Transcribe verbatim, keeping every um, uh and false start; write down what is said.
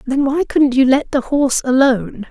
Then why couldn't you let the horse alone?